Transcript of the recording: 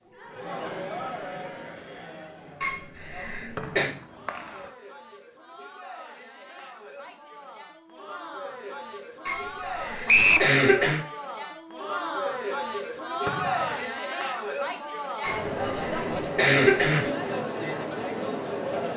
(no speech)